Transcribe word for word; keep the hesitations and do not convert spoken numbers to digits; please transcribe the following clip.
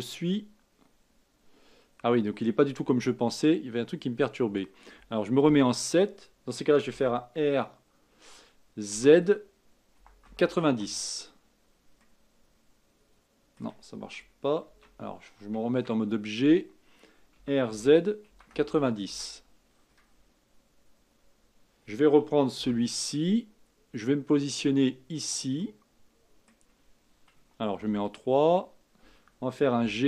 suis... Ah oui, donc il n'est pas du tout comme je pensais. Il y avait un truc qui me perturbait. Alors je me remets en sept. Dans ces cas-là, je vais faire un R Z quatre-vingt-dix. Non, ça ne marche pas. Alors je vais me remettre en mode objet. R Z quatre-vingt-dix. Je vais reprendre celui-ci. Je vais me positionner ici. Alors je mets en trois. On va faire un G